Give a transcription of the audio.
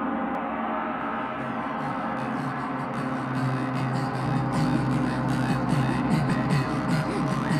(no speech)